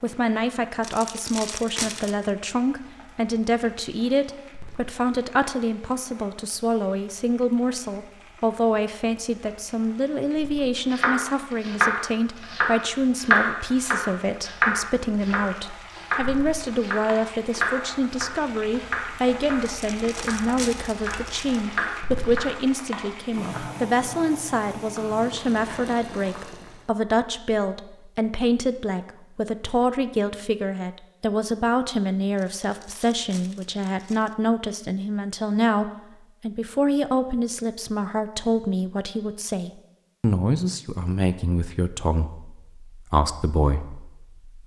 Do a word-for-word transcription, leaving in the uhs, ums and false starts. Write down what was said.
With my knife I cut off a small portion of the leather trunk and endeavored to eat it, but found it utterly impossible to swallow a single morsel, although I fancied that some little alleviation of my suffering was obtained by chewing small pieces of it and spitting them out. Having rested a while after this fortunate discovery, I again descended and now recovered the chain, with which I instantly came up. The vessel inside was a large hermaphrodite brig, of a Dutch build, and painted black, with a tawdry gilt figurehead. There was about him an air of self-possession which I had not noticed in him until now, and before he opened his lips my heart told me what he would say. "What noises you are making with your tongue?" asked the boy.